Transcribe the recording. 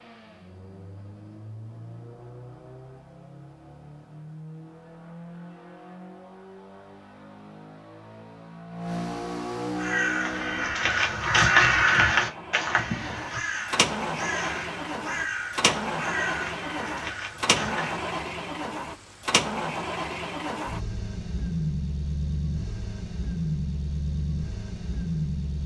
(no speech)